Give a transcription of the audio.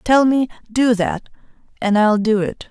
Tell me, do that, and I'll do it.